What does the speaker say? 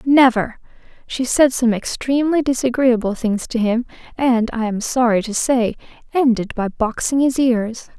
Never. She said some extremely disagreeable things to him, and, I am sorry to say, ended by boxing his ears.